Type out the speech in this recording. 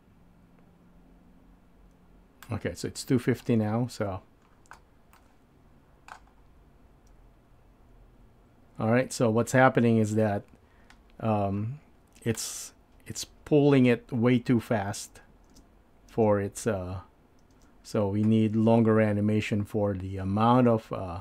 Okay, so it's 250 now, so. All right, so what's happening is that it's pulling it way too fast for its, so we need longer animation for the amount of